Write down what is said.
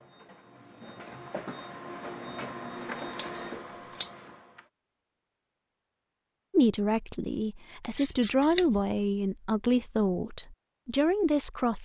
Directly, as if to drive away an ugly thought. During this cross